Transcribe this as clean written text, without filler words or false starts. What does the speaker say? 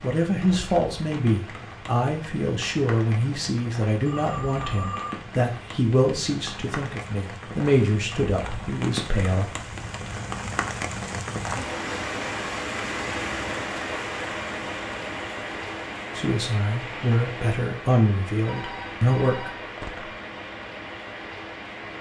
Whatever his faults may be, I feel sure when he sees that I do not want him, that he will cease to think of me. The Major stood up. He was pale. Suicide were better unrevealed. No work.